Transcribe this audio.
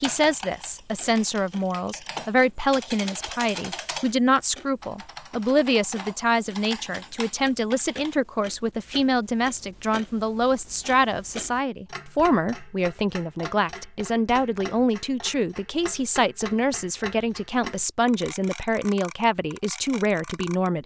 He says this, a censor of morals, a very pelican in his piety, who did not scruple, oblivious of the ties of nature, to attempt illicit intercourse with a female domestic drawn from the lowest strata of society. Former, we are thinking of neglect, is undoubtedly only too true. The case he cites of nurses forgetting to count the sponges in the peritoneal cavity is too rare to be normative.